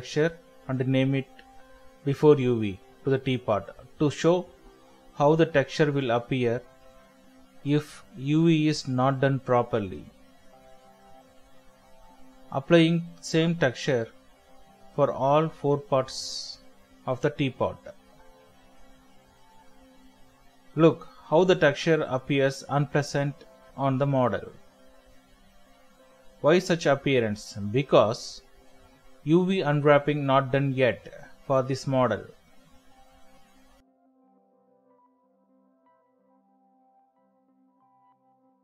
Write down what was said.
texture and name it before UV to the teapot to show how the texture will appear if UV is not done properly. Applying same texture for all 4 parts of the teapot. Look how the texture appears unpleasant on the model. Why such appearance? Because UV unwrapping not done yet for this model.